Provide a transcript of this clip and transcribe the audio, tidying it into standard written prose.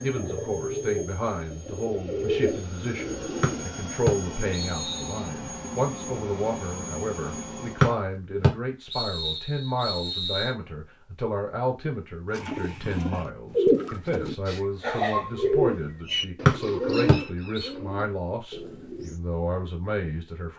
Gibbons, of course, stayed behind to hold the ship in position and control the paying out of the line. Once over the water, however, we climbed in a great spiral 10 miles in diameter until our altimeter registered 10 miles. I confess I was somewhat disappointed that she could so courageously risk my loss, even though I was amazed at her